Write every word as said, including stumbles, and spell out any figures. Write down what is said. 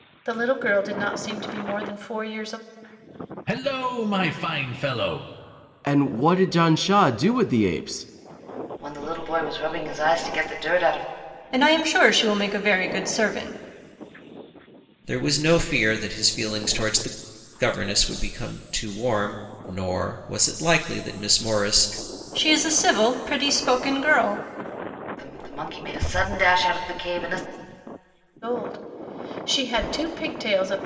The little girl did not seem to be more than four years old. Hello, my fine fellow. And what did Janshah do with the apes? When the little boy was rubbing his eyes to get the dirt out of them. And I am sure she will make a very good servant. There was no fear that his feelings towards the governess would become too warm, nor was it likely that Miss Morris... She is a civil, pretty-spoken girl. The, the monkey made a sudden dash out of the cave and... Old. She had two pigtails of